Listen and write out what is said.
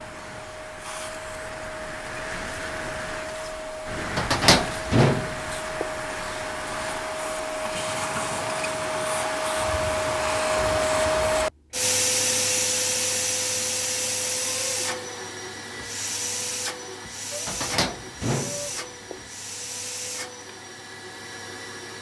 (no speech)